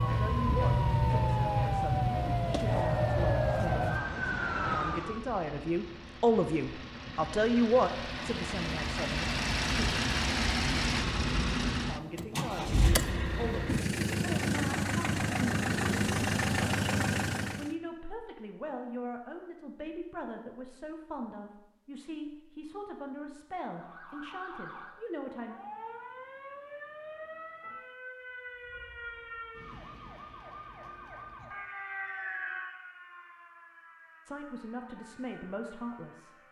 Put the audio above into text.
I'm getting tired of you. All of you. I'll tell you what. I'm getting tired of you. All of you. When you know perfectly well you're our own little baby brother that we're so fond of. You see, he's sort of under a spell. Enchanted. You know what I'm... Sight was enough to dismay the most heartless.